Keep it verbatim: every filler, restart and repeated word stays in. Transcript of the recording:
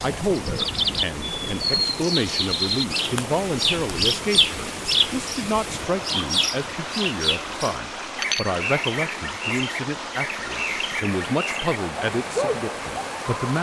I told her, and an exclamation of relief involuntarily escaped her. This did not strike me as peculiar at the time, but I recollected the incident afterwards, and was much puzzled at its significance. But the